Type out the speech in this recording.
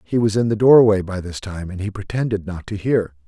He was in the doorway by this time, and he pretended not to hear.